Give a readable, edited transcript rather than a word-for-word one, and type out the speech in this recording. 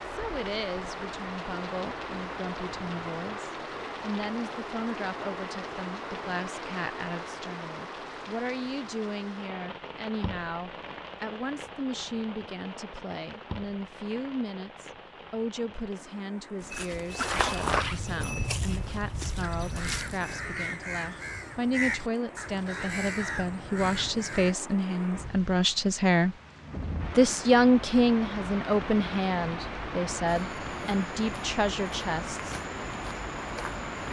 So it is, returned Bungle in a grumpy tone of voice. And then as the phonograph overtook them, the glass cat added sternly, "What are you doing here, anyhow?" At once the machine began to play, and in a few minutes, Ojo put his hand to his ears to shut out the sounds, and the cat snarled and Scraps began to laugh. Finding a toilet stand at the head of his bed, he washed his face and hands and brushed his hair. "This young king has an open hand," they said, "and deep treasure chests.